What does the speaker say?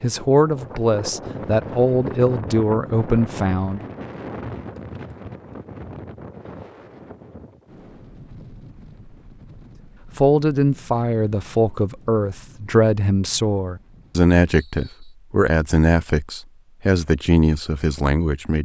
his hoard of bliss that old ill-doer open found. Folded in fire the folk of earth dread him sore. As an adjective, or adds an affix, has the genius of his language made